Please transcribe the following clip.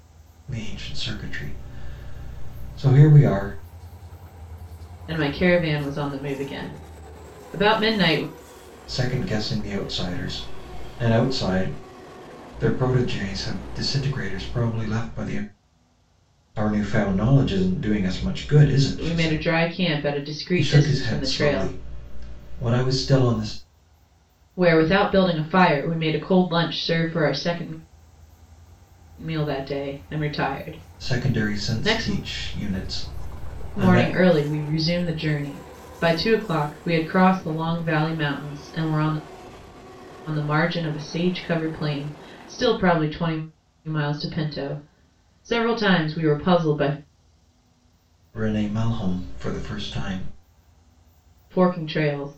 the ancient circuitry. So here we are. And my caravan was on the move again. About midnight, second-guessing the outsiders. And outside, their proteges have disintegrators probably left by the... Our newfound knowledge isn't doing us much good, is it? We made a dry camp at a discreet distance from the trail. Slowly. When I was still on this... Where, without building a fire, we made a cold lunch served for our second meal that day, and retired. Secondary sense teach units. Morning early, we resumed the journey. By 2 o'clock, we had crossed the Long Valley Mountains and were on the margin of a sage-covered plain, still probably 20 miles to Pinto. Several times we were puzzled by Renee Malholm for the first time. Forking trails.